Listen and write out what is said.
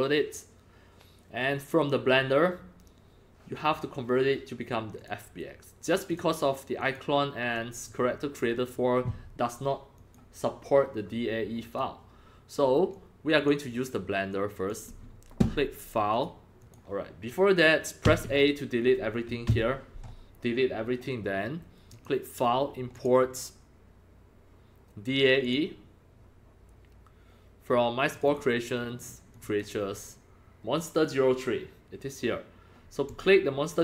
it, and from the Blender you have to convert it to become the FBX. Just because of the iClone and Character Creator 4 does not support the DAE file. So we are going to use the Blender first. Click File. Alright, before that, press A to delete everything here. Delete everything, then click File, Import DAE from My Sport Creations, Creatures, Monster 03. It is here. So click the Monster